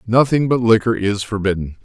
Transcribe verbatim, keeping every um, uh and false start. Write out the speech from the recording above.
Nothing but liquor is forbidden.